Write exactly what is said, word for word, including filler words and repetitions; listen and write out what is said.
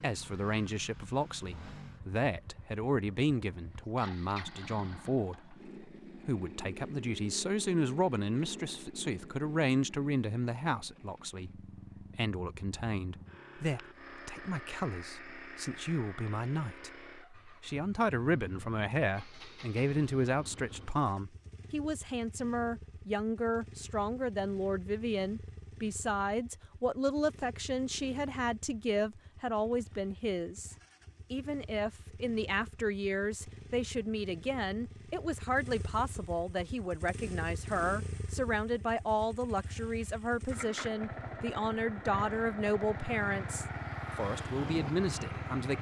As for the Rangership of Loxley, that had already been given to one Master John Ford, who would take up the duties so soon as Robin and Mistress Fitzooth could arrange to render him the house at Loxley, and all it contained. There, take my colours, since you will be my knight. She untied a ribbon from her hair and gave it into his outstretched palm. He was handsomer, younger, stronger than Lord Vivian. Besides, what little affection she had had to give had always been his. Even if, in the after years, they should meet again, it was hardly possible that he would recognize her, surrounded by all the luxuries of her position, the honored daughter of noble parents. Forest will be administered under the